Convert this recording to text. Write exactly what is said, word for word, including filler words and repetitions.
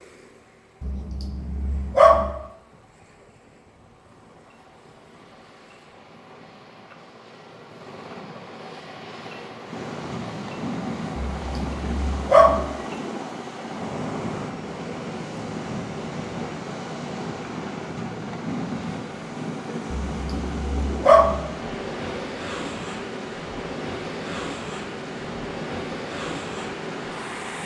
(no speech)